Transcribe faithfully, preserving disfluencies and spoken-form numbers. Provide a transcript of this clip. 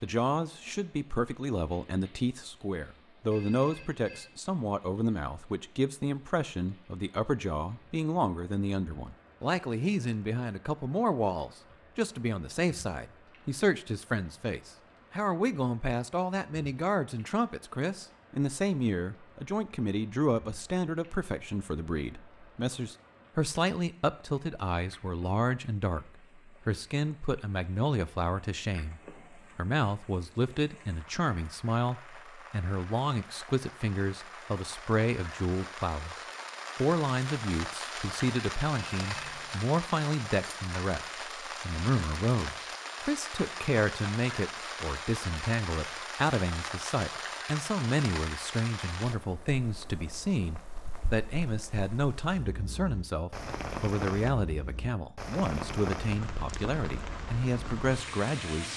The jaws should be perfectly level and the teeth square, though the nose protects somewhat over the mouth, which gives the impression of the upper jaw being longer than the under one. Likely he's in behind a couple more walls, just to be on the safe side. He searched his friend's face. How are we going past all that many guards and trumpets, Chris? In the same year, a joint committee drew up a standard of perfection for the breed. Messrs. Her slightly up-tilted eyes were large and dark. Her skin put a magnolia flower to shame. Her mouth was lifted in a charming smile, and her long, exquisite fingers held a spray of jeweled flowers. Four lines of youths preceded a palanquin more finely decked than the rest, and the murmur rose. Chris took care to make it, or disentangle it, out of Amos's sight, and so many were the strange and wonderful things to be seen that Amos had no time to concern himself over the reality of a camel. Once to have attained popularity, and he has progressed gradually